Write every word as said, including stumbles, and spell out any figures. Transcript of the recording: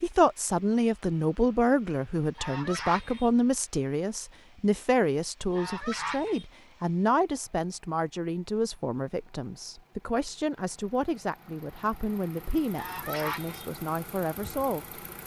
He thought suddenly of the noble burglar who had turned his back upon the mysterious, nefarious tools of his trade, and now dispensed margarine to his former victims. The question as to what exactly would happen when the pea met baldness was now forever solved.